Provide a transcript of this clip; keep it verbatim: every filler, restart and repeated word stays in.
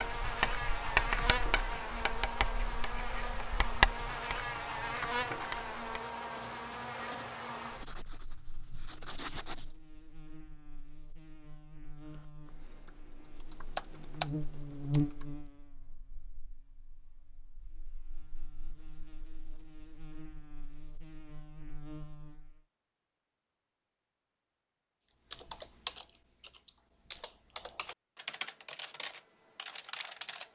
(no speech)